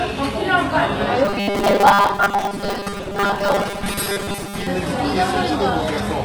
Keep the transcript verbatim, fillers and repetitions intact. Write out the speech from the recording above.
(no speech)